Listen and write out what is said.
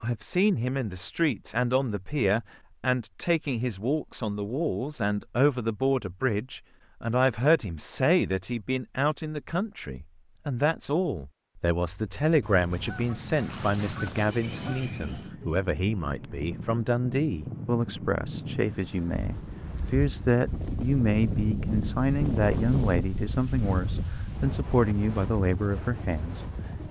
I have seen him in the streets and on the pier, and taking his walks on the walls and over the Border Bridge, and I have heard him say that he'd been out in the country. And that's all. There was the telegram which had been sent by Mr. Gavin Smeaton, whoever he might be, from Dundee. Will Express, chafe as you may, fears that you may be consigning that young lady to something worse than supporting you by the labour of her hands.